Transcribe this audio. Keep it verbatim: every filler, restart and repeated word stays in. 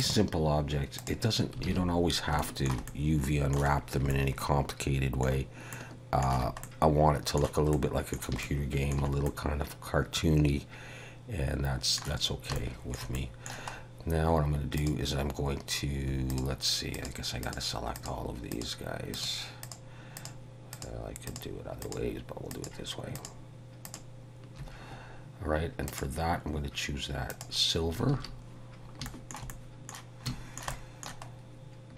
simple objects, it doesn't, you don't always have to U V unwrap them in any complicated way. Uh, I want it to look a little bit like a computer game, a little kind of cartoony, and that's that's okay with me. Now what I'm going to do is I'm going to, let's see, I guess I got to select all of these guys. Uh, I could do it other ways, but we'll do it this way. All right, and for that, I'm going to choose that silver.